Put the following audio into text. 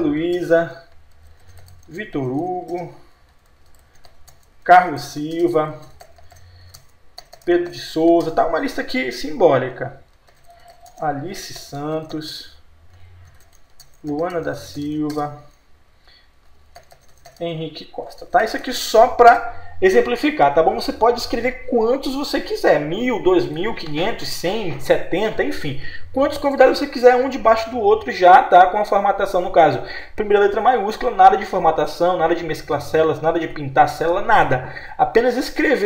Luísa, Vitor Hugo, Carlos Silva, Pedro de Souza, tá uma lista aqui simbólica. Alice Santos, Luana da Silva, Henrique Costa, tá? Isso aqui só para exemplificar, tá bom? Você pode escrever quantos você quiser, 1000, 2000, 500, 100, 70, enfim. Quantos convidados você quiser, um debaixo do outro já, tá? Com a formatação, no caso, primeira letra maiúscula, nada de formatação, nada de mesclar células, nada de pintar célula, nada. Apenas escrever